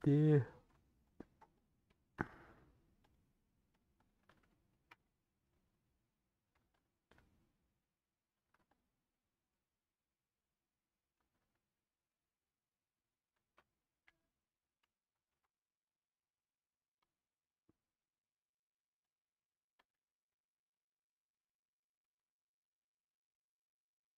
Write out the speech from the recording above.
ter